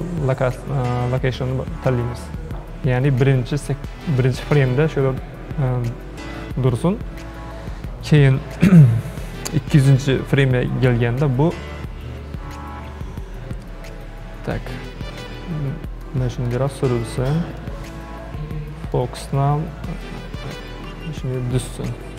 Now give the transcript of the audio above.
lokasionni tanlaymiz. Ya'ni birinchi frame'da shunday dursun. Keyin 200-frame'ga kelganda bu tak. Mana shunday surilsin. Fokusdan shunday düşsün.